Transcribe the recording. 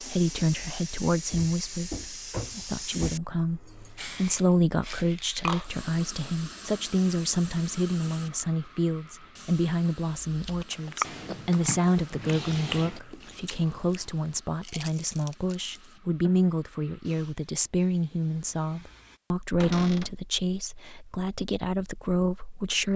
Hetty turned her head towards him and whispered, "I thought you wouldn't come," and slowly got courage to lift her eyes to him. Such things are sometimes hidden among the sunny fields and behind the blossoming orchards, and the sound of the gurgling brook, if you came close to one spot behind a small bush, would be mingled for your ear with a despairing human sob. Walked right on into the Chase, glad to get out of the Grove, which surely